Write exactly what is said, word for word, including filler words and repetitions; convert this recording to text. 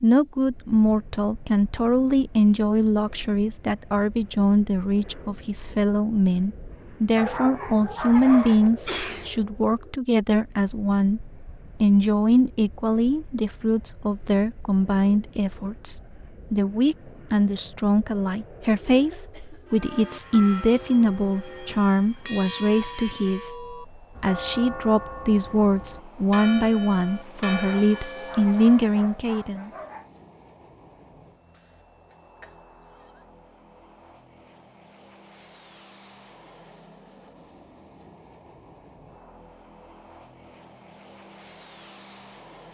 No good mortal can thoroughly enjoy luxuries that are beyond the reach of his fellow men. Therefore all human beings should work together as one, enjoying equally the fruits of their combined efforts, the weak and the strong alike. Her face, with its indefinable charm, was raised to his, as she dropped these words one by one from her lips in lingering cadence.